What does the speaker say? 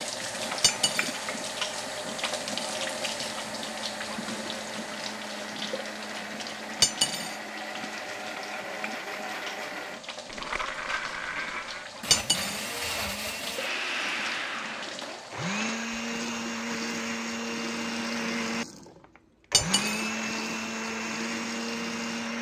(no speech)